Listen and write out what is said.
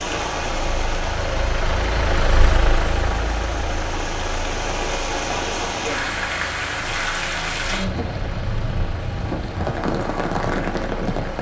(no speech)